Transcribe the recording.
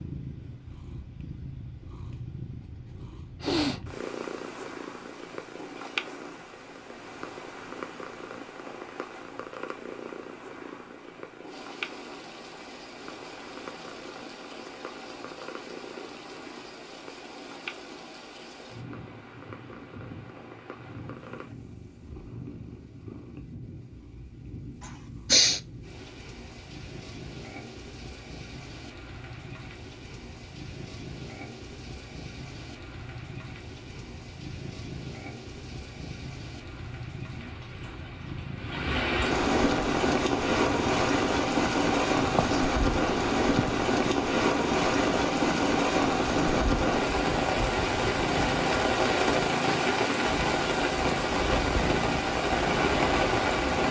(no speech)